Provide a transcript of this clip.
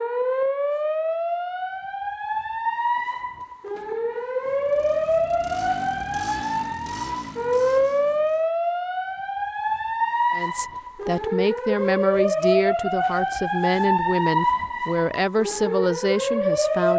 that make their memories dear to the hearts of men and women wherever civilization has found